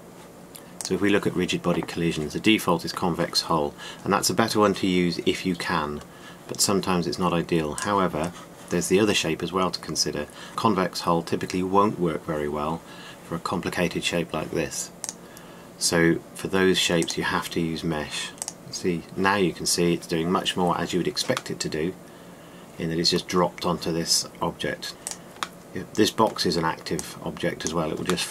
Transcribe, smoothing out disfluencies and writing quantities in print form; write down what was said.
So if we look at rigid body collisions, the default is convex hull, and that's a better one to use if you can, but sometimes it's not ideal. However, there's the other shape as well to consider. Convex hull typically won't work very well for a complicated shape like this. So for those shapes you have to use mesh. See, now you can see it's doing much more as you would expect it to do, in that it's just dropped onto this object. This box is an active object as well, it will just